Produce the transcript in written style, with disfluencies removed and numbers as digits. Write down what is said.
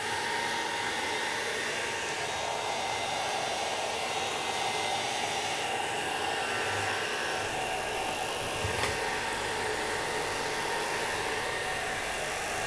(no speech)